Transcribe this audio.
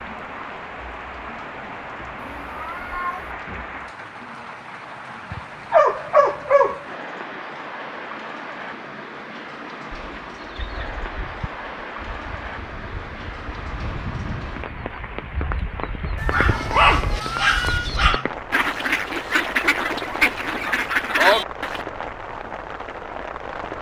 (no speech)